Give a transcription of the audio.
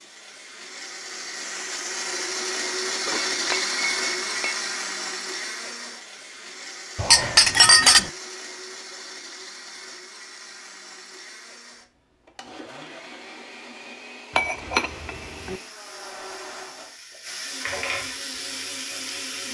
(no speech)